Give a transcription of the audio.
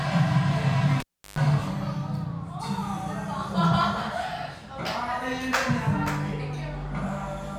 (no speech)